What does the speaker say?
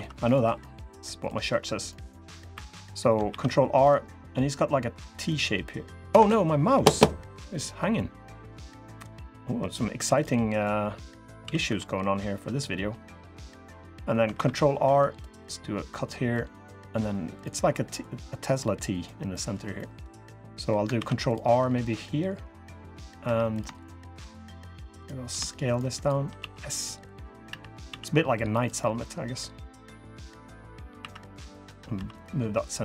I know that. That's what my shirt says. So Control R, and he's got like a T shape here. Oh no, my mouse is hanging. Oh, some exciting issues going on here for this video. And then Control R, let's do a cut here. And then it's like a Tesla T in the center here. So I'll do Control R maybe here. And I'll scale this down. Yes. It's a bit like a knight's helmet, I guess. Move that center.